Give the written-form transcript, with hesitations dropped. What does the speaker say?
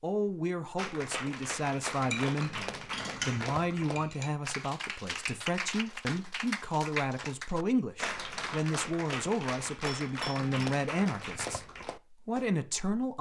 Oh, we're hopelessly dissatisfied women. Then why do you want to have us about the place? To fret you? Then you'd call the radicals pro-English. When this war is over, I suppose you'll be calling them red anarchists. What an eternal